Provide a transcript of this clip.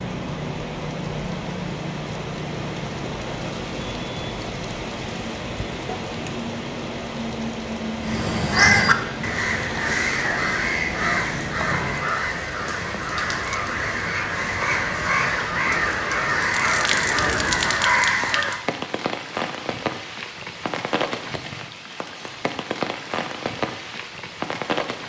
(no speech)